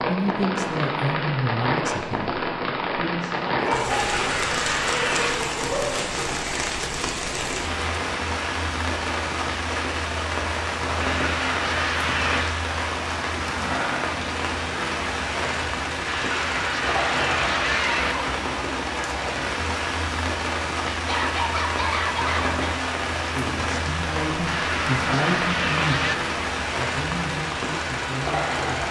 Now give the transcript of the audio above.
When he thinks that I owe him the rights of him,